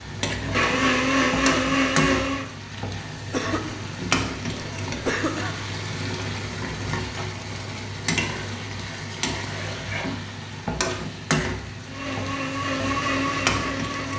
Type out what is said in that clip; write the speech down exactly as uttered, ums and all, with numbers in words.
(no speech)